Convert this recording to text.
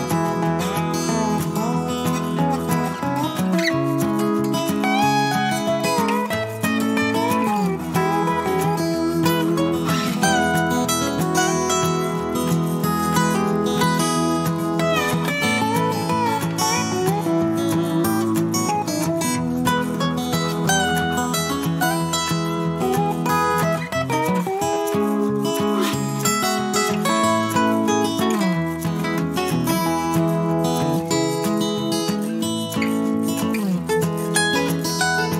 (no speech)